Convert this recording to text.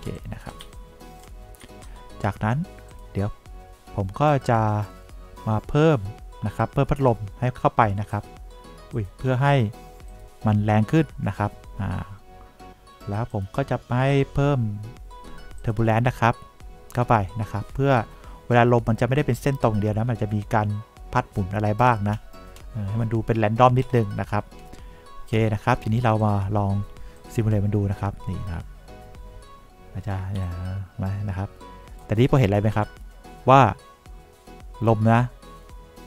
โอเคนะครับจากนั้นเดี๋ยวผมก็จะมาเพิ่มนะครับเพิ่มพัดลมให้เข้าไปนะครับเพื่อให้มันแรงขึ้นนะครับแล้วผมก็จะให้เพิ่มเทอร์บูเลนซ์นะครับเข้าไปนะครับเพื่อเวลาลมมันจะไม่ได้เป็นเส้นตรงเดียวนะมันจะมีการพัดหมุนอะไรบ้างนะให้มันดูเป็นแรนดอมนิดนึงนะครับโอเคนะครับทีนี้เรามาลองซิมูเลตมันดูนะครับนี่ครับอาจารย์มานะครับแต่นี้พอเห็นอะไรไหมครับว่าลมนะ